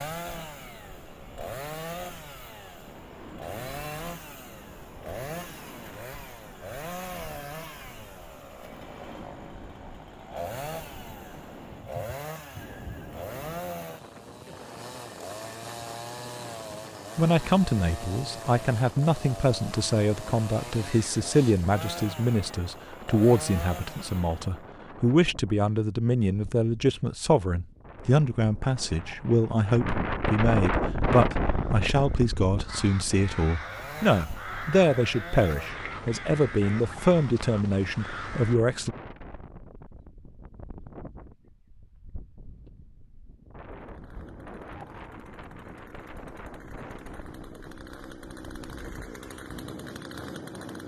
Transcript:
When I come to Naples, I can have nothing pleasant to say of the conduct of His Sicilian Majesty's ministers towards the inhabitants of Malta, who wish to be under the dominion of their legitimate sovereign. The underground passage will, I hope, be made, but I shall, please God, soon see it all. No, there they should perish, has ever been the firm determination of your Excellency.